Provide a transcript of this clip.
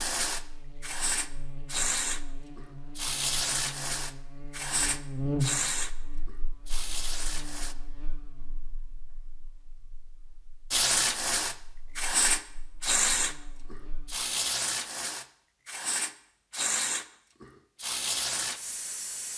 (no speech)